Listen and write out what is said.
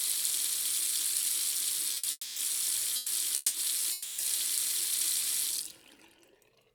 (no speech)